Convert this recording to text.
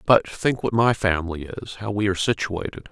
But think what my family is, how we are situated.